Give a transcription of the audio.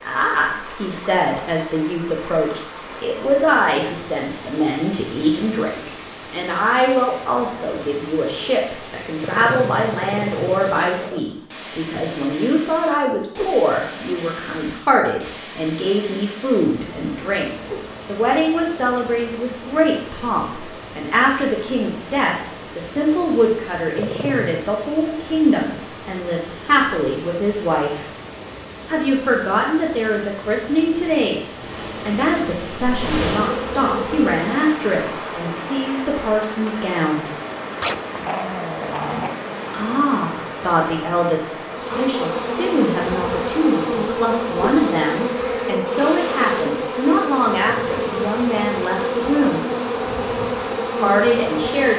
"Ah," he said as the youth approached, "it was I who sent the men to eat and drink, and I will also give you a ship that can travel by land or by sea, because when you thought I was poor you were kind-hearted and gave me food and drink." The wedding was celebrated with great pomp, and after the king's death, the simple woodcutter inherited the whole kingdom and lived happily with his wife. "Have you forgotten that there is a christening today?" And as the procession did not stop, he ran after it and seized the parson's gown. "Ah," thought the eldest, "I shall soon have an opportunity to pluck one of them." And so it happened. Not long after, the young man left the room, parted and shared